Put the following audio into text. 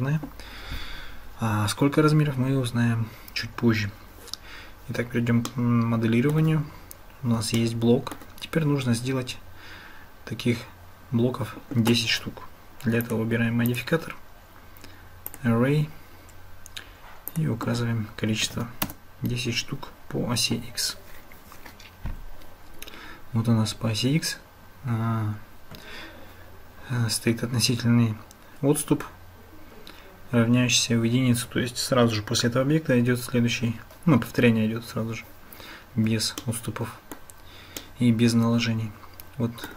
А сколько размеров, мы узнаем чуть позже. Итак, перейдем к моделированию. У нас есть блок. Теперь нужно сделать таких блоков 10 штук. Для этого выбираем модификатор Array и указываем количество 10 штук по оси X. Вот у нас по оси X стоит относительный отступ, равняющийся в единицу, то есть сразу же после этого объекта идет следующий, повторение идет сразу же, без отступов и без наложений. Вот